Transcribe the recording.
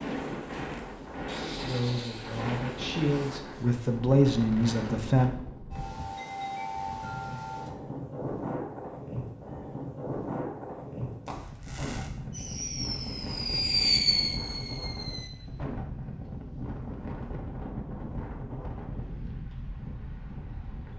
Those are velvet shields with the blazonings of the family.